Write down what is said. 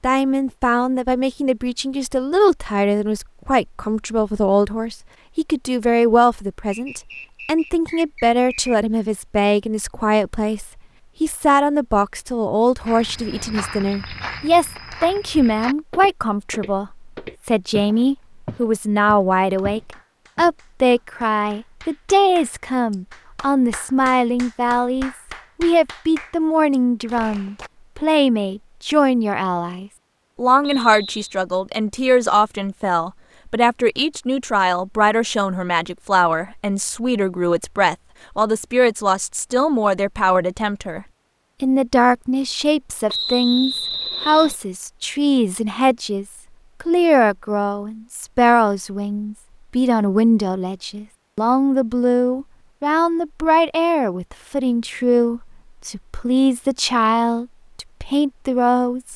Diamond found that by making the breeching just a little tighter than was quite comfortable for the old horse, he could do very well for the present, and thinking it better to let him have his bag in this quiet place, he sat on the box till the old horse should have eaten his dinner. "Yes, thank you, ma'am, quite comfortable," said Jamie, who was now wide awake. Up they cry, "The day is come, on the smiling valleys, we have beat the morning drum. Playmate, join your allies." Long and hard she struggled, and tears often fell, but after each new trial, brighter shone her magic flower, and sweeter grew its breath, while the spirits lost still more their power to tempt her. In the darkness shapes of things, houses, trees, and hedges, clearer grow, and sparrows' wings beat on window ledges. Along the blue, round the bright air with footing true, to please the child, to paint the rose,